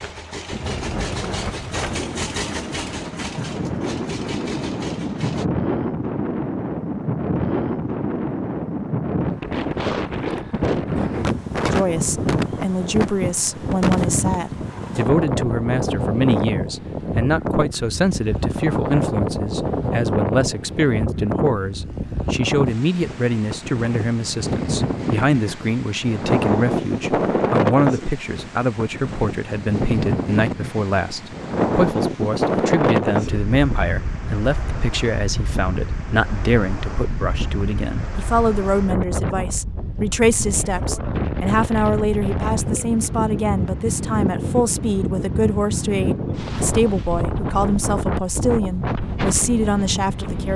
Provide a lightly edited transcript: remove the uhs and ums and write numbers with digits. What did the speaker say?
Joyous and lugubrious when one is sad. Devoted to her master for many years, and not quite so sensitive to fearful influences as when less experienced in horrors, she showed immediate readiness to render him assistance. Behind the screen where she had taken refuge hung one of the pictures out of which her portrait had been painted the night before last. Teufelsbürst attributed them to the vampire and left the picture as he found it, not daring to put brush to it again. He followed the road mender's advice, retraced his steps, and half an hour later he passed the same spot again, but this time at full speed with a good horse to aid. The stable boy, who called himself a postilion, was seated on the shaft of the carriage.